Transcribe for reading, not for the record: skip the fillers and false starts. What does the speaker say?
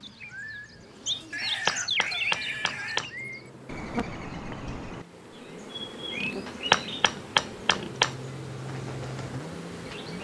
(no speech)